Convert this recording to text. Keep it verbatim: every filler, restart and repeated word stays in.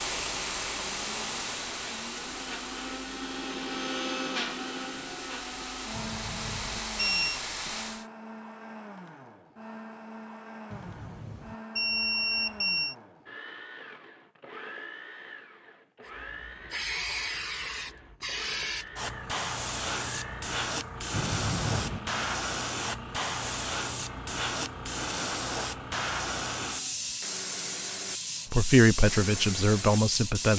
Porfiry Petrovich observed almost sympathetically.